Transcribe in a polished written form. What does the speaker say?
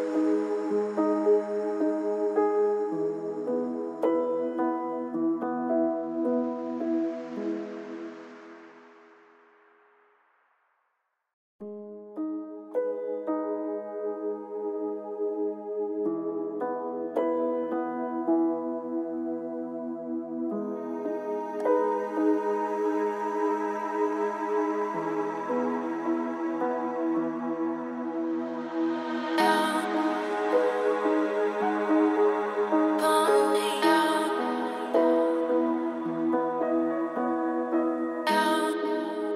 (no speech)